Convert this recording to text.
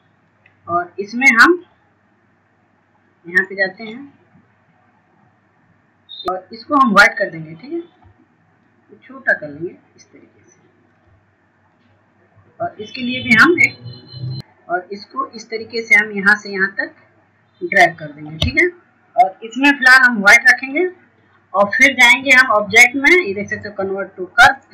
और इसमें हम यहाँ पे जाते हैं और इसको हम व्हाइट कर देंगे, ठीक है, तो छोटा कर लेंगे इस तरीके से। और इसके लिए भी हम और इसको इस तरीके से हम यहाँ से यहाँ तक ड्रैग कर देंगे, ठीक है। और इसमें फिलहाल हम व्हाइट रखेंगे और फिर जाएंगे हम ऑब्जेक्ट में, ये देख सकते हो कन्वर्ट टू कर्व।